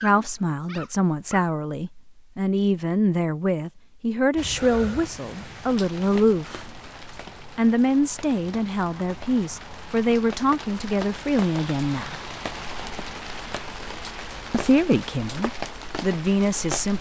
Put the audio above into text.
Ralph smiled, but somewhat sourly, and even therewith he heard a shrill whistle a little aloof. And the men stayed and held their peace, for they were talking together freely again now. A theory, Kimmon, that Venus is simply